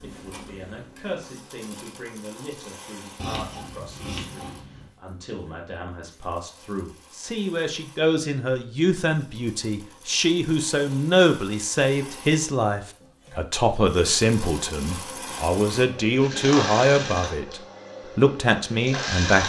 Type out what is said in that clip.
It would be an accursed thing to bring the litter through the path across the street until Madame has passed through. See where she goes in her youth and beauty, she who so nobly saved his life. Atop of the simpleton, I was a deal too high above it. Looked at me and back